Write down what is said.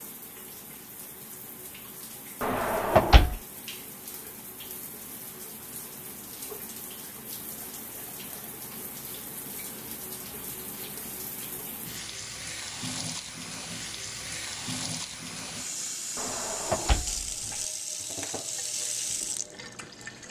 (no speech)